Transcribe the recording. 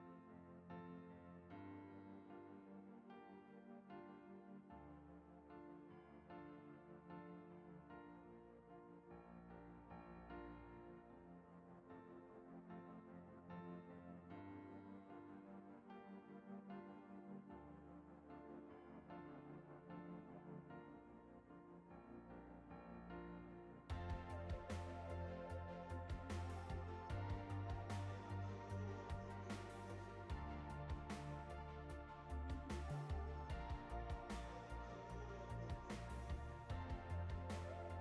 (no speech)